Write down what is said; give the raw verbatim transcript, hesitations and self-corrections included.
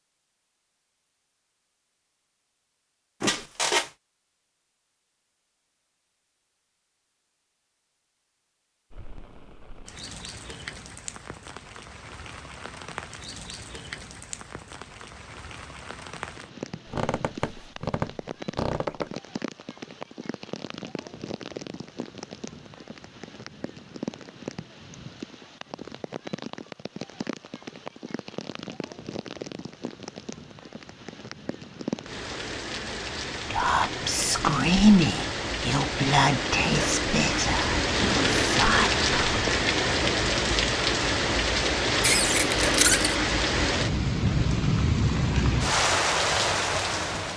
Screaming, your blood tastes better inside.